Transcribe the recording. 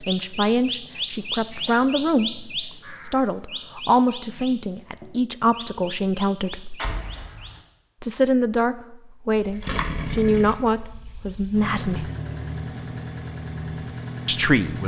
Inch by inch she crept round the room, startled almost to fainting at each obstacle she encountered. To sit in the dark, waiting, she knew not what, was maddening. Tree was